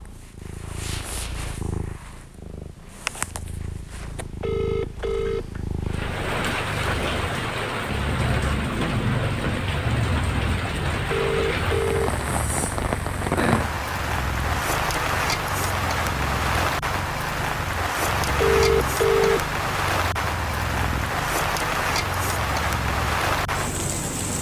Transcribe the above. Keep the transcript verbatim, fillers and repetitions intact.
(no speech)